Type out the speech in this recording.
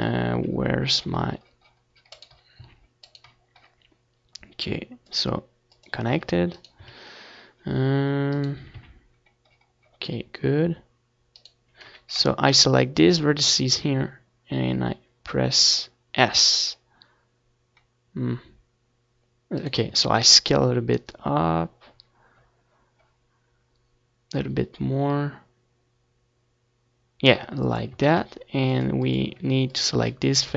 Where's my... Okay, so connected. Okay, good. So I select these vertices here and I press S. Okay, so I scale a little bit up, a little bit more. Yeah, like that. And we need to select this